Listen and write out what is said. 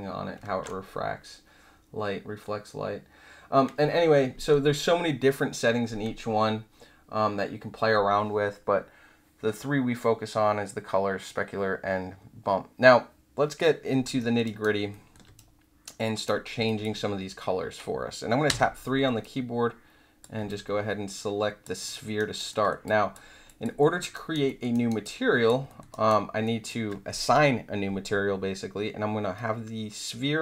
on it, how it refracts light, reflects light. And anyway, so there's so many different settings in each one that you can play around with, but the three we focus on is the color, specular, and bump. Now, let's get into the nitty-gritty and start changing some of these colors for us. And I'm going to tap 3 on the keyboard and just go ahead and select the sphere to start. Now, in order to create a new material, I need to assign a new material, basically, and I'm going to have the sphere